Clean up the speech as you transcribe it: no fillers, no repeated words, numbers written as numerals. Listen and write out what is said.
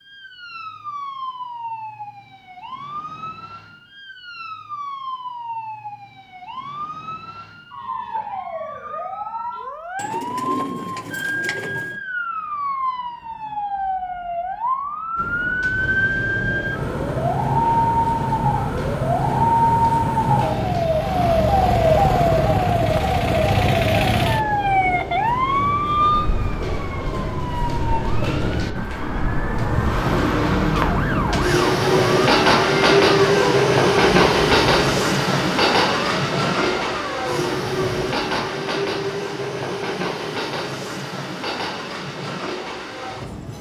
(no speech)